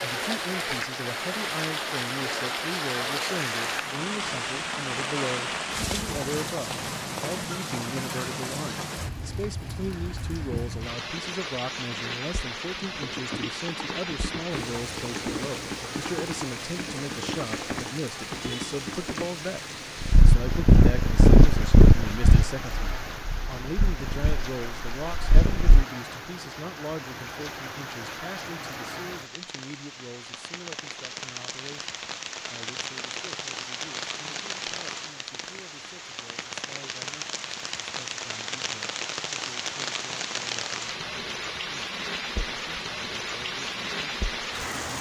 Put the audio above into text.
The key end piece is of a heavy iron frame with set 3 rolls or cylinders, one in the center, another below, and the other above, all three being in a vertical line. The space between these two rolls allow pieces of rock measuring less than 14 inches to descend to other smaller rolls placed below. Mr. Edison attempted to make a shot, but missed at the place, so put the balls back. So I put them back in the same position and I missed it a second time. On leaving the giant rolls, the rocks, having been reduced to pieces not larger than 14 inches, passed into the series of intermediate rolls of similar construction and operation, which were reduced in the entire into 3 other sets of rolls of smaller dimensions, specifying details.